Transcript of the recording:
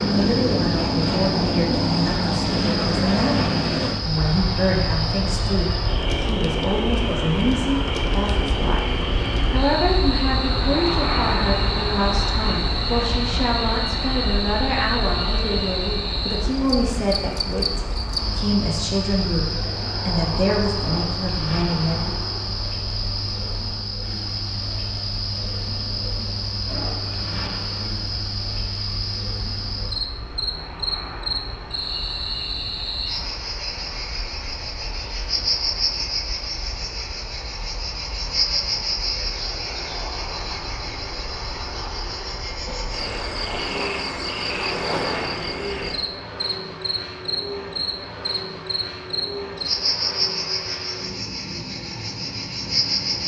A little while before Peter announced what was the matter. When he heard how things stood, he was almost as uneasy as his wife. However, you have encouraged your father in last time, for she shall not spend another hour with you. But the king only said that great came as children grew, and that there was the making of many men.